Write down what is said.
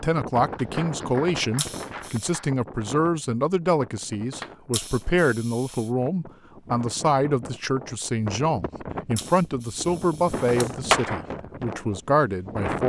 10 o'clock, the king's collation, consisting of preserves and other delicacies, was prepared in the little room on the side of the Church of Saint Jean, in front of the silver buffet of the city, which was guarded by 4